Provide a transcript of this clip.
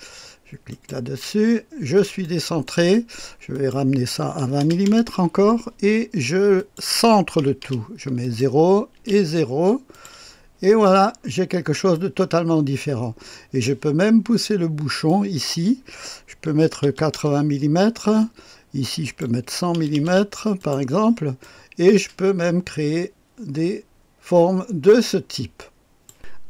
Je clique là-dessus, je suis décentré, je vais ramener ça à 20 mm encore, et je centre le tout. Je mets 0 et 0, et voilà, j'ai quelque chose de totalement différent. Et je peux même pousser le bouchon ici, je peux mettre 80 mm, ici je peux mettre 100 mm par exemple, et je peux même créer des formes de ce type.